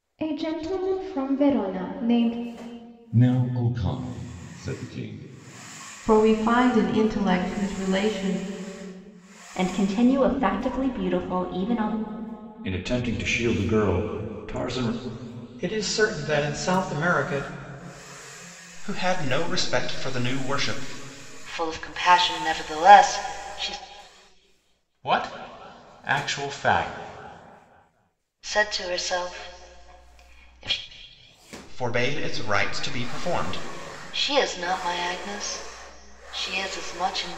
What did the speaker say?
A gentleman from Verona named Now, O come, said the king. For we find an intellect whose relation and continue effectively beautiful even on. In attempting to shield the girl, Tarzan. It is certain that in South America, who had no respect for the new worship. Full of compassion, nevertheless, she's. What? Actual fact. Said to herself. If she forbade its rites to be performed. She is not my Agnes. She is as much in